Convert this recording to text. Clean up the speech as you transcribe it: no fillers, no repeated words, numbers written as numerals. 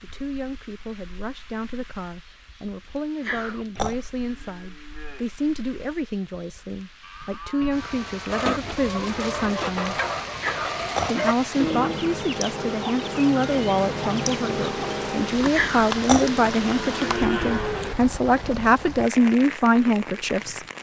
The two young people had rushed down to the car, and were pulling their guardian joyously inside. They seemed to do everything joyously, like two young creatures let out of prison into the sunshine. Then Allison thoughtfully suggested a handsome leather wallet for Uncle Herbert, and Julia Cloud lingered by the handkerchief counter and selected half a dozen new fine handkerchiefs.